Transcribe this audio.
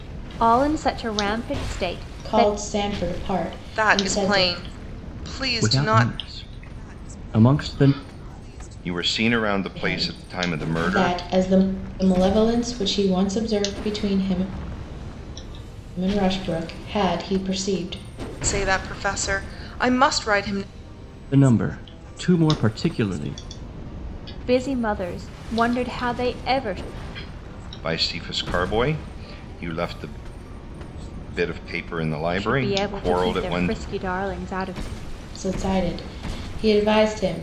all in such a rampant state, called Sanford apart. That is plain. Please do not... Amongst them... You were seen around the place at the time of the murder. That, as the malevolence which he once observed between him and Rushbrook, had he perceived. Say that, Professor. I must write him... The number. 2 more particularly. Busy mothers wondered how they ever... By Cephas Carboy, you left the bit of paper in the library, quarreled at one... frisky darlings out of... Subsided. He advised him